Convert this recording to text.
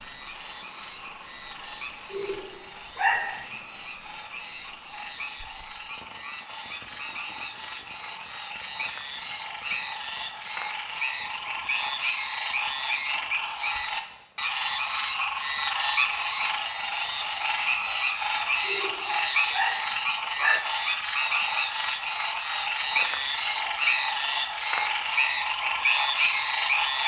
(no speech)